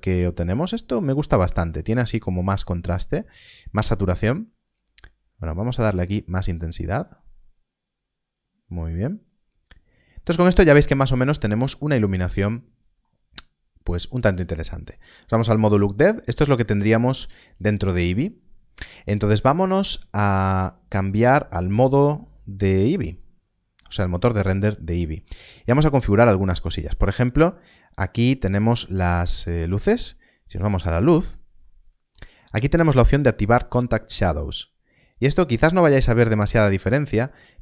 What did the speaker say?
que obtenemos. Esto me gusta bastante, tiene así como más contraste, más saturación. Bueno, vamos a darle aquí más intensidad. Muy bien. Entonces con esto ya veis que más o menos tenemos una iluminación pues un tanto interesante. Vamos al modo Look Dev, esto es lo que tendríamos dentro de Eevee. Entonces vámonos a cambiar al modo de Eevee, o sea, el motor de render de Eevee. Y vamos a configurar algunas cosillas. Por ejemplo, aquí tenemos las luces. Si nos vamos a la luz, aquí tenemos la opción de activar Contact Shadows. Y esto quizás no vayáis a ver demasiada diferencia,